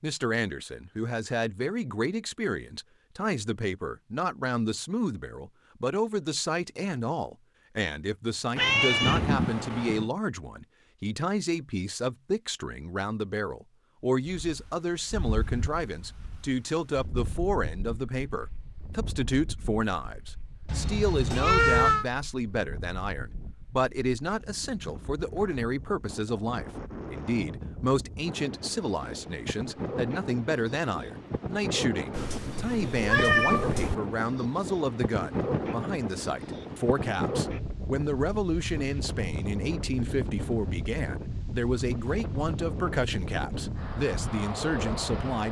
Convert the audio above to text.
Mr. Anderson, who has had very great experience, ties the paper not round the smooth barrel, but over the sight and all, and if the sight does not happen to be a large one, he ties a piece of thick string round the barrel, or uses other similar contrivance to tilt up the fore end of the paper. Substitutes for knives. Steel is no doubt vastly better than iron, but it is not essential for the ordinary purposes of life. Indeed, most ancient civilized nations had nothing better than iron. Night shooting. Tie a band of white paper round the muzzle of the gun, behind the sight. 4 caps. When the revolution in Spain in 1854 began, there was a great want of percussion caps. This the insurgents supplied